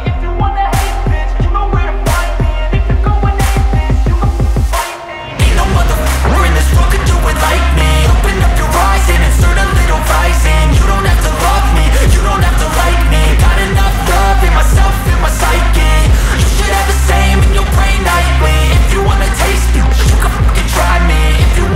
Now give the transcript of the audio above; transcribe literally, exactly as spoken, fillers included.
(no speech)